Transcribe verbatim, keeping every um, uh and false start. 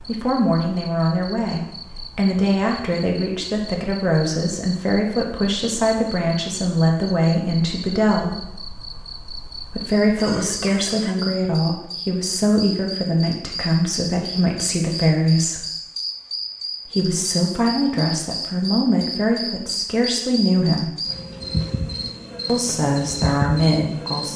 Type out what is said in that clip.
Before morning they were on their way, and the day after they reached the thicket of roses, and Fairyfoot pushed aside the branches and led the way into the dell. But Fairyfoot was scarcely hungry at all. He was so eager for the night to come so that he might see the fairies. He was so finely dressed that for a moment Fairyfoot scarcely knew him. It says there are men also